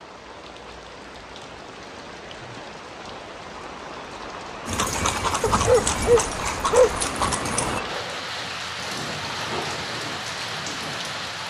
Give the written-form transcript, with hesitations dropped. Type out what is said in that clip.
(no speech)